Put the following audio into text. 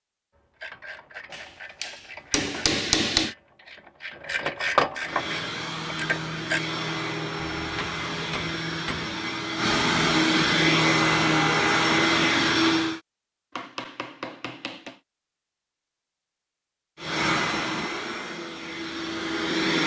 (no speech)